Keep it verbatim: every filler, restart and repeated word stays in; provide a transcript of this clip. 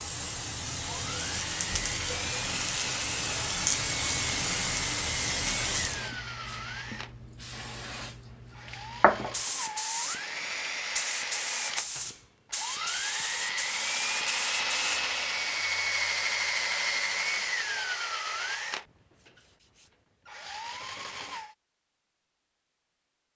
(no speech)